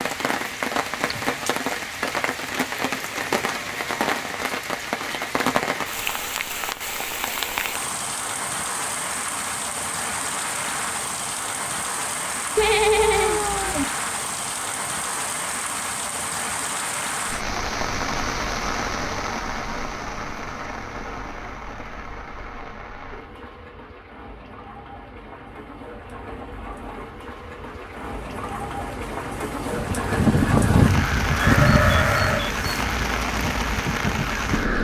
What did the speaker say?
(no speech)